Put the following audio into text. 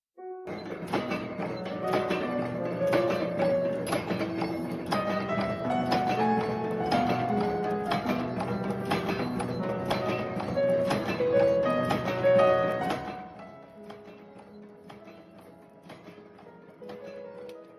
(no speech)